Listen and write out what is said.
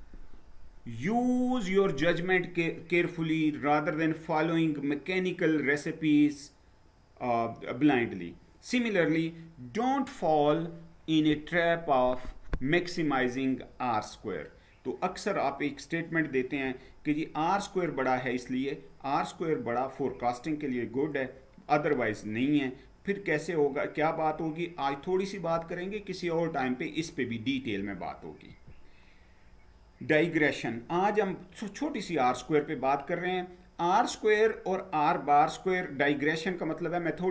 Use your judgment carefully rather than following mechanical recipes blindly. Similarly, don't fall in a trap of maximizing R square. तो अक्सर आप एक statement देते हैं कि जी R स्क्वायर बड़ा है इसलिए R स्क्वायर बड़ा फोरकास्टिंग के लिए गुड है, अदरवाइज नहीं है। फिर कैसे होगा, क्या बात होगी, आज थोड़ी सी बात करेंगे, किसी और टाइम पे इस पे भी डिटेल में बात होगी। डाइग्रेशन, आज हम छोटी सी R स्क्वायर पे बात कर रहे हैं। R स्क्वायर और R बार स्क्वायर, डाइग्रेशन का मतलब है मेथड